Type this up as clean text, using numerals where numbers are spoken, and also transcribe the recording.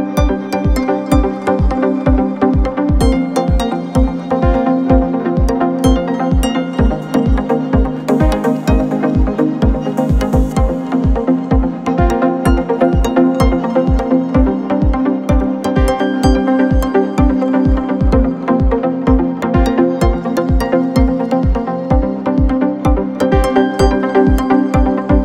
(no speech)